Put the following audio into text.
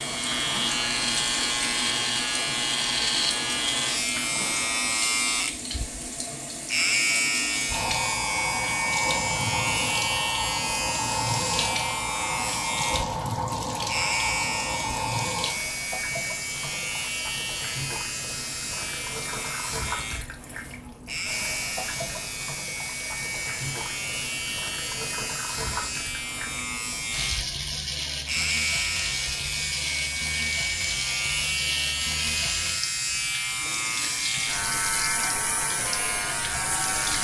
(no speech)